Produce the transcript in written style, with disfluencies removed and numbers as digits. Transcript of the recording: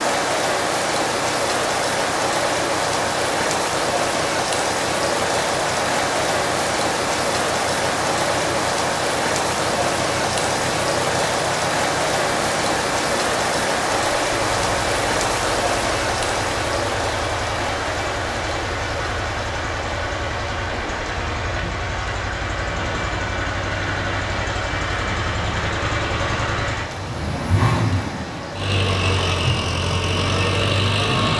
(no speech)